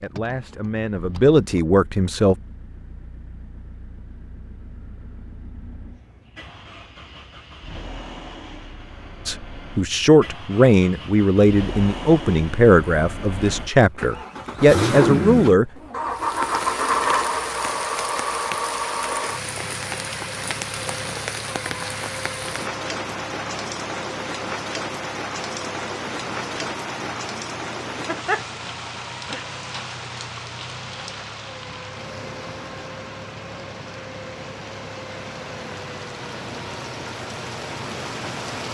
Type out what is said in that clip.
At last a man of ability worked himself. Whose short reign we related in the opening paragraph of this chapter. Yet, as a ruler,